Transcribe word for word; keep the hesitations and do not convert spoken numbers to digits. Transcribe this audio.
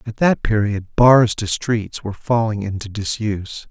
At that period, bars to streets were falling into disuse.